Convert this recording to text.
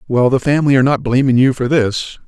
Well, the family are not blaming you for this.